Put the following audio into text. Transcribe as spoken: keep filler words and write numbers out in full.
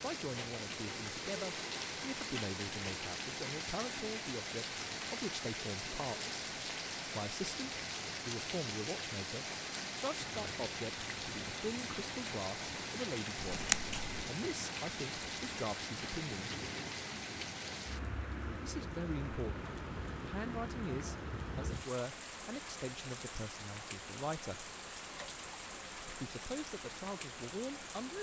By joining one or two of these together, you have been able to make out the general character of the object of which they formed parts. By a system, who was formerly a watchmaker, judged that object to be the thin crystal glass of a lady's watch, and this, I think, is Jarvis's opinion. This is very important. Handwriting is, as it were, an extension of the personality of the writer. We suppose that the trousers were worn under